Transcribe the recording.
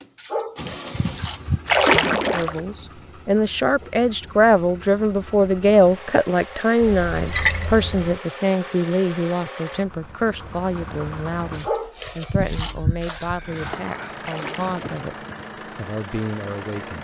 and the sharp-edged gravel driven before the gale cut like tiny knives. Persons at the San Coulee who lost their temper cursed volubly and loudly, and threatened or made bodily attacks upon the cause of it. Of our being or awakening.